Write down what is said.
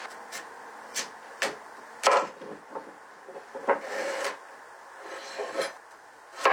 (no speech)